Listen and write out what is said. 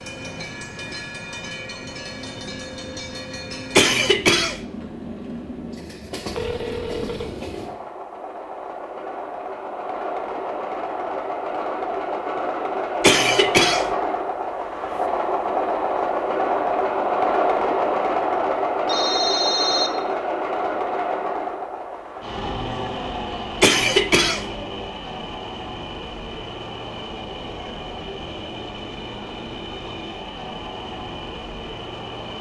(no speech)